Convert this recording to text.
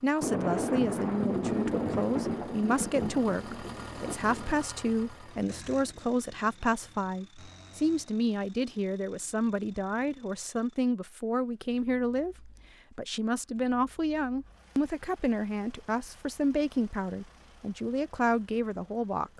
"Now," said Leslie as the meal drew to a close, "we must get to work. It's 2:30, and the stores close at 5:30. Seems to me I did hear there was somebody died or something before we came here to live, but she must have been awful young." With a cup in her hand to ask for some baking powder, and Julia Cloud gave her the whole box.